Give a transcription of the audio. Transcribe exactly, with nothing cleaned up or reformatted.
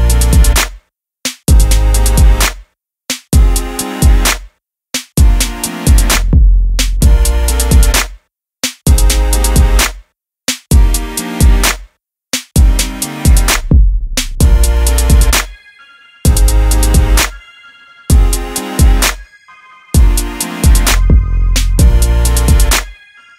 (no speech)